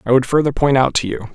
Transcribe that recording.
I would further point out to you